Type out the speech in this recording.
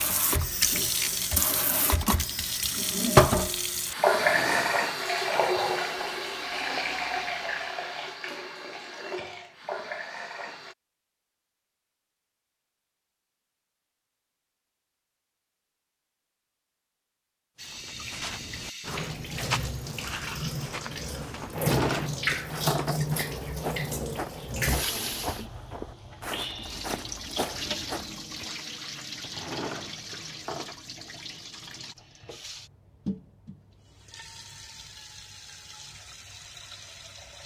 (no speech)